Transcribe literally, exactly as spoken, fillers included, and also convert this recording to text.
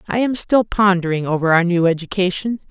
I am still pondering over our new education.